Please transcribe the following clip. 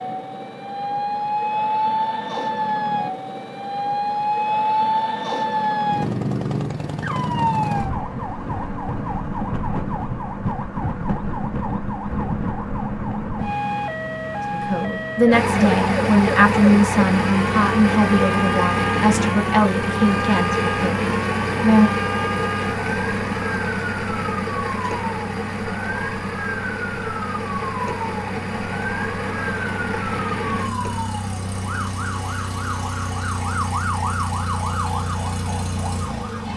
The next day, when the afternoon sun hung hot and heavy over the water, Esterbrook Elliott came again to the cove.